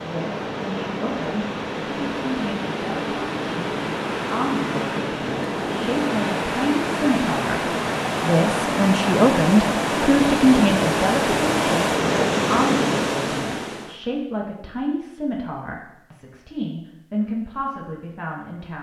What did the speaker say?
This, when she opened, proved to contain a delicately shaped like a tiny scimitar. 16 than can possibly be found in town.